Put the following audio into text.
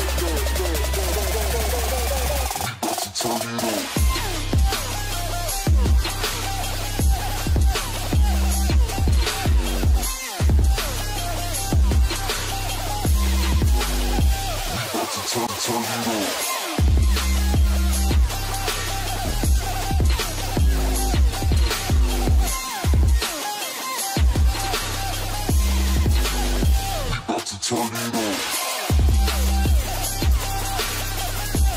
Turn it on.